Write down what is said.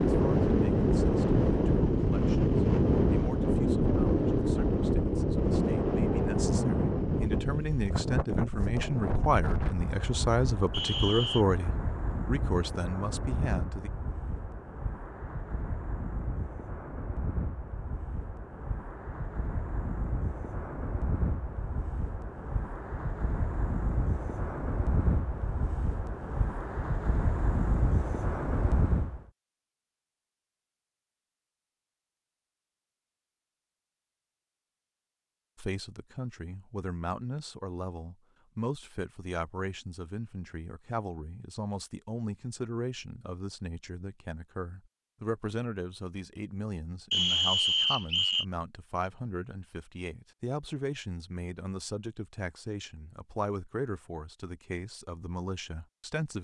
As far as making sensitive internal collections, a more diffusive knowledge of the circumstances of the state may be necessary in determining the extent of information required in the exercise of a particular authority. Recourse then must be had to the face of the country, whether mountainous or level, most fit for the operations of infantry or cavalry, is almost the only consideration of this nature that can occur. The representatives of these 8 millions in the House of Commons amount to 558. The observations made on the subject of taxation apply with greater force to the case of the militia. Extensive